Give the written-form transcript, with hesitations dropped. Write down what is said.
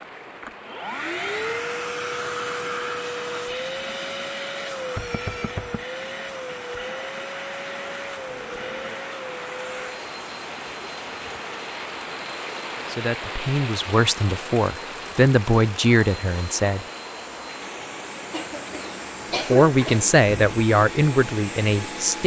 so that the pain was worse than before. Then the boy jeered at her and said, or we can say that we are inwardly in a state